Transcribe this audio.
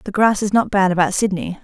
The grass is not bad about Sydney.